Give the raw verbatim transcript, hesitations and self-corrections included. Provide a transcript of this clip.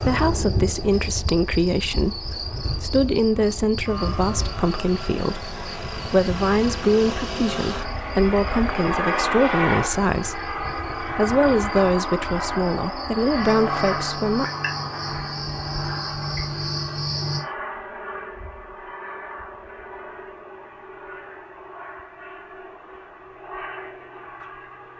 The house of this interesting creation stood in the center of a vast pumpkin field, where the vines grew in profusion and bore pumpkins of extraordinary size, as well as those which were smaller. The little brown folks were much